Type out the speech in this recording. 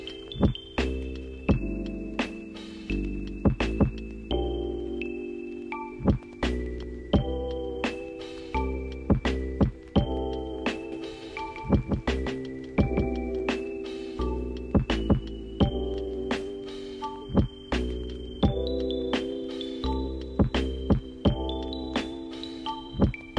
(no speech)